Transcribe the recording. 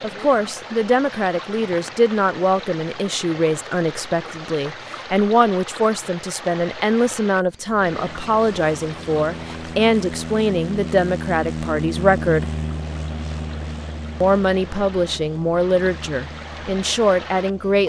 Of course, the Democratic leaders did not welcome an issue raised unexpectedly, and one which forced them to spend an endless amount of time apologizing for and explaining the Democratic Party's record. More money publishing, more literature. In short, adding great